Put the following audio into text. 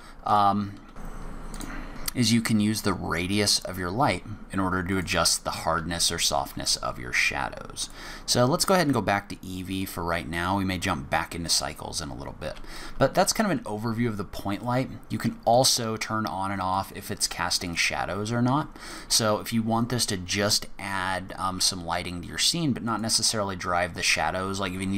is you can use the radius of your light in order to adjust the hardness or softness of your shadows. So let's go ahead and go back to Eevee for right now. We may jump back into cycles in a little bit. But that's kind of an overview of the point light. You can also turn on and off if it's casting shadows or not. So if you want this to just add some lighting to your scene but not necessarily drive the shadows, like if you need